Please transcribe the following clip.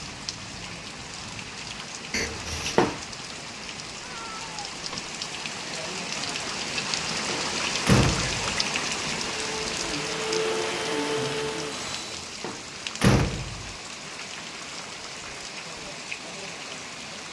(no speech)